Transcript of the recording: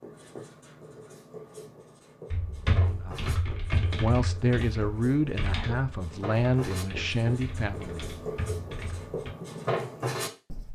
whilst there is a rood and a half of land in the Shandy family.